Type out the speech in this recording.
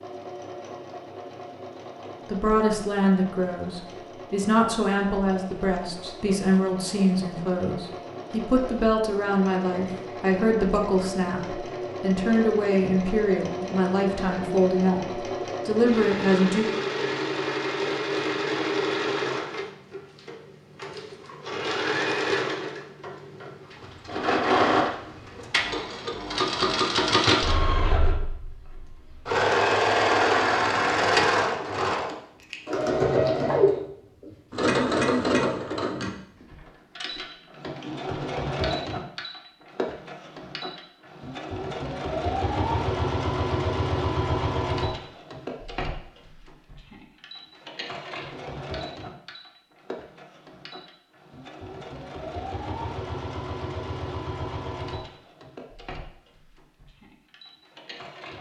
The broadest land that grows is not so ample as the breasts these emerald seams enclose. He put the belt around my life, I heard the buckle snap, and turned away imperial, my lifetime folding up, deliberate as a duke.